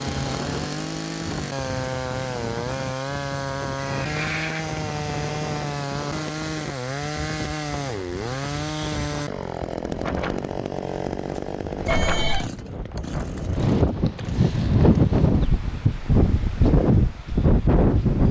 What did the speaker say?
(no speech)